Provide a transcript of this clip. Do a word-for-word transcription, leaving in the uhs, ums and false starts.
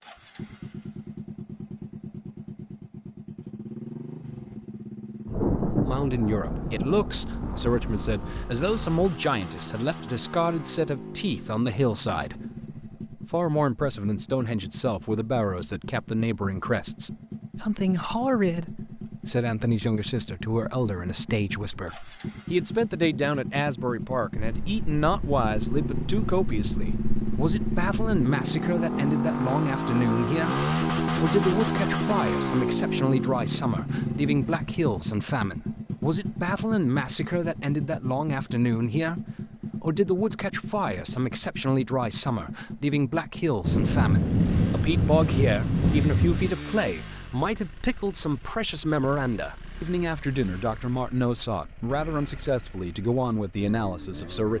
Mound in Europe. It looks, Sir Richmond said, as though some old giantess had left a discarded set of teeth on the hillside. Far more impressive than Stonehenge itself were the barrows that capped the neighboring crests. "Something horrid," said Anthony's younger sister to her elder in a stage whisper. He had spent the day down at Asbury Park and had eaten not wisely but too copiously. Was it battle and massacre that ended that long afternoon here? Or did the woods catch fire some exceptionally dry summer, leaving black hills and famine? Was it battle and massacre that ended that long afternoon here? Or did the woods catch fire some exceptionally dry summer, leaving black hills and famine? A peat bog here, even a few feet of clay, might have pickled some precious memoranda. Evening after dinner, Doctor Martineau sought, rather unsuccessfully, to go on with the analysis of Sir Richmond.